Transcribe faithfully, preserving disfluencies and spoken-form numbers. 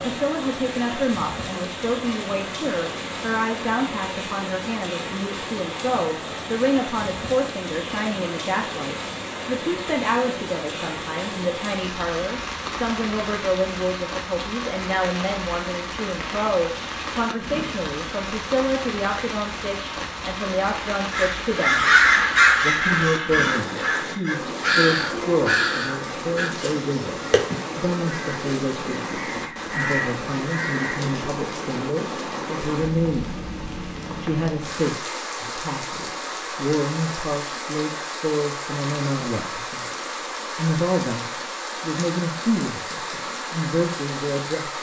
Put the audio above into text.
Priscilla had taken up her muff and was stroking the white fur, her eyes downcast upon her hand as it moved to and fro, the ring upon its forefinger shining in the gaslight. The two spent hours together sometimes in the tiny parlor, stumbling over bilingual difficulties and now and then wandering to and fro, conversationally, from Priscilla to the octagon stitch, and from the octagon stitch to them. What do you know about her? She's a girl, and her parents are Weibo. Don't ask us where you guys speak to. About her finance and becoming a public scandal, what were her names? She had a estate, castles, warrens, parks, lakes, forests, and I know not what. And of all that, she was making a fool of herself, and verses were a dress